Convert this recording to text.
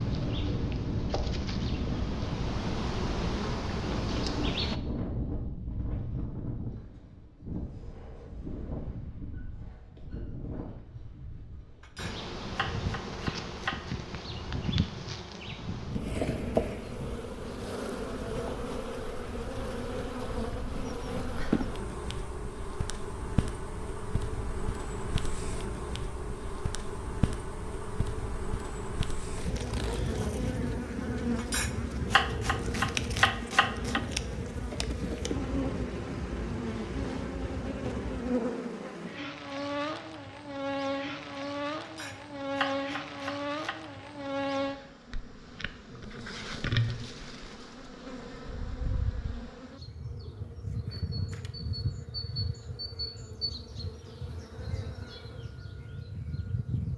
(no speech)